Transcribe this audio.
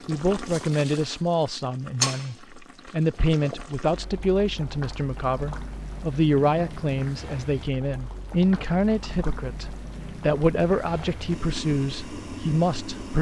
We both recommended a small sum in money, and the payment without stipulation to Mr. Micawber of the Uriah claims as they came in. Incarnate hypocrite, that whatever object he pursues, he must